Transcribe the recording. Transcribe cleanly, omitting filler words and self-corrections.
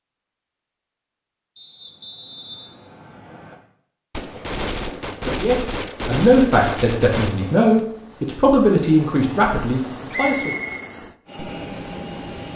Yes, and no fact said definitely no. Its probability increased rapidly by a sort.